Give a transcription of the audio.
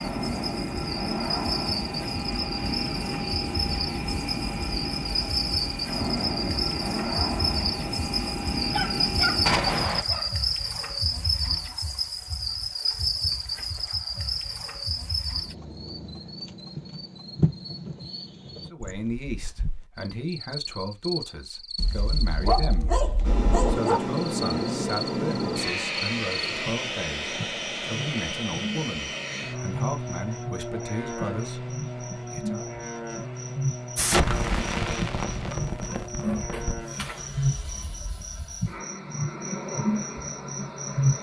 In the east, and he has 12 daughters. Go and marry them. So the 12 sons saddled their horses and rode for 12 days, till he met an old woman, and Halfman whispered to his brothers, "Get up."